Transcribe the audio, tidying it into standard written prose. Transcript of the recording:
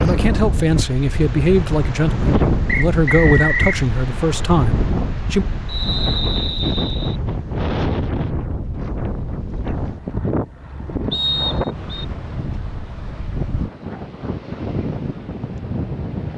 But I can't help fancying if he had behaved like a gentleman and let her go without touching her the first time.